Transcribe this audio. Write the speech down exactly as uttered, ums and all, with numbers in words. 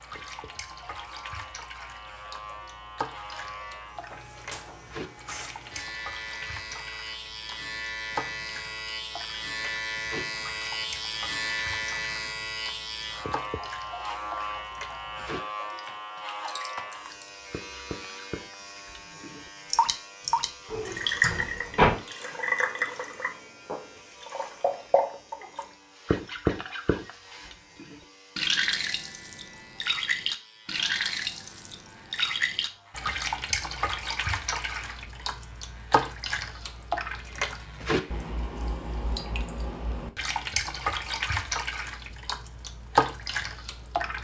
(no speech)